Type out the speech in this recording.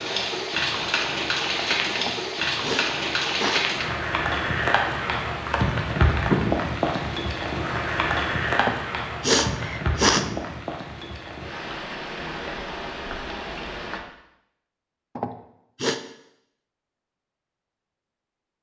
(no speech)